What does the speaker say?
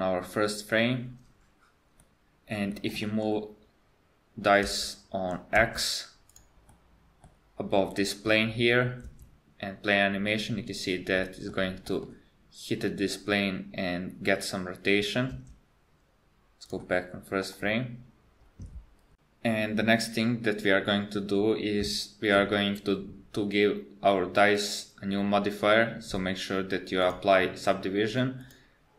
our first frame, and if you move dice on X above this plane here and play animation, you can see that it's going to hit this plane and get some rotation. Let's go back on first frame. And the next thing that we are going to do is we are going to give our dice a new modifier, so make sure that you apply subdivision.